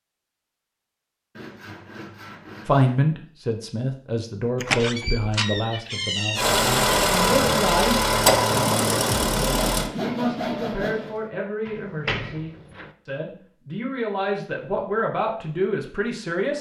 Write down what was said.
"Fineman," said Smith, as the door closed behind the last of the Malfoys. "We must be prepared for every emergency," said. "Do you realize that what we're about to do is pretty serious?"